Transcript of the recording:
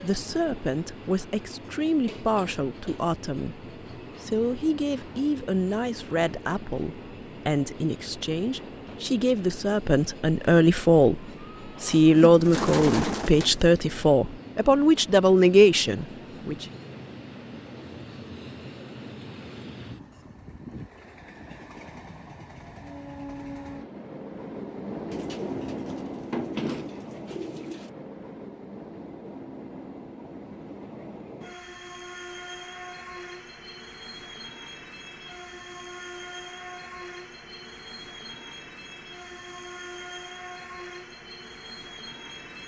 The serpent was extremely partial to autumn, so he gave Eve a nice red apple, and in exchange she gave the serpent an early fall. See Lord Macaulay, page 34. Upon which double negation, which